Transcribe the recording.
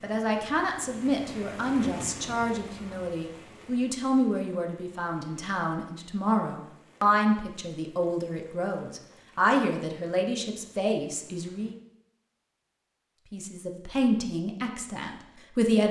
But as I cannot submit to your unjust charge of humility, will you tell me where you are to be found in town, and tomorrow? Fine picture the older it grows. I hear that her ladyship's face is pieces of painting extant, with the